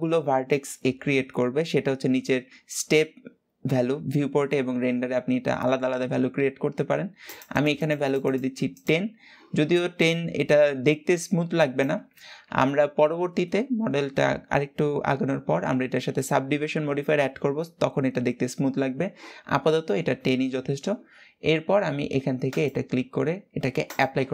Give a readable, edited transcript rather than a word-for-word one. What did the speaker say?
গুলো ভার্টেক্স এ ক্রিয়েট করবে সেটা হচ্ছে নিচের স্টেপ ভ্যালু। ভিউপোর্টে এবং রেন্ডারে আপনি এটা আলাদা আলাদা ভ্যালু ক্রিয়েট করতে পারেন। আমি এখানে ভ্যালু করে দিচ্ছি 10। যদিও 10 এটা দেখতে স্মুথ লাগবে না, আমরা পরবর্তীতে মডেলটা আরেকটু আগানোর পর আমরা এটার সাথে সাবডিভিশন মডিফায়ার অ্যাড করব, তখন এটা দেখতে স্মুথ লাগবে। আপাতত এটা 10ই যথেষ্ট। এরপর আমি এখান থেকে এটা ক্লিক করে এটাকে অ্যাপ্লাই